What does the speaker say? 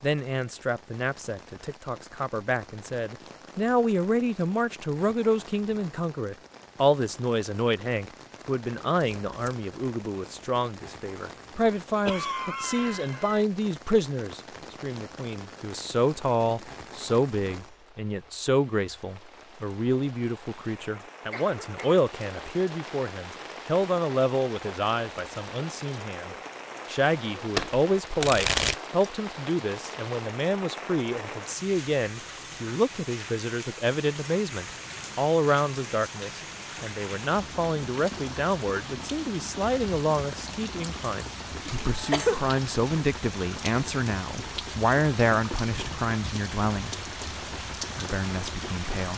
Then Anne strapped the knapsack to Tik-Tok's copper back and said, "Now we are ready to march to Ruggedo's kingdom and conquer it." All this noise annoyed Hank, who had been eyeing the army of Oogaboo with strong disfavor. "Private Files, seize and bind these prisoners," screamed the Queen. He was so tall, so big, and yet so graceful. A really beautiful creature. At once, an oil can appeared before him, held on a level with his eyes by some unseen hand. Shaggy, who was always polite, helped him to do this, and when the man was free and could see again, he looked at his visitors with evident amazement. All around was darkness, and they were not falling directly downward, but seemed to be sliding along a steep incline. "You pursue crime so vindictively. Answer now. Why are there unpunished crimes in your dwelling?" The Baroness became pale.